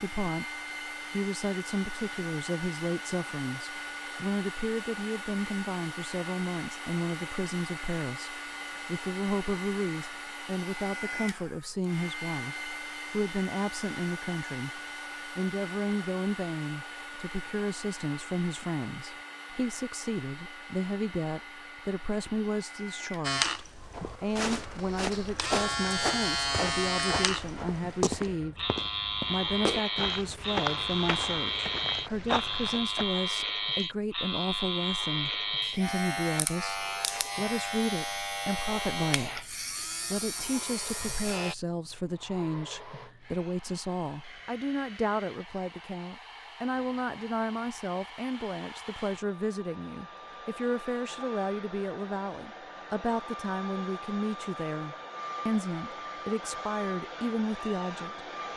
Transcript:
To Pot, he recited some particulars of his late sufferings, when it appeared that he had been confined for several months in one of the prisons of Paris, with little hope of release, and without the comfort of seeing his wife, who had been absent in the country, endeavoring, though in vain, to procure assistance from his friends. He succeeded. The heavy debt that oppressed me was discharged, and when I would have expressed my sense of the obligation I had received, my benefactor was fled from my search. Her death presents to us a great and awful lesson, continued the abbess. Let us read it and profit by it. Let it teach us to prepare ourselves for the change that awaits us all. I do not doubt it, replied the Count, and I will not deny myself and Blanche the pleasure of visiting you, if your affairs should allow you to be at La Vallée, about the time when we can meet you there. Transient, it expired even with the object.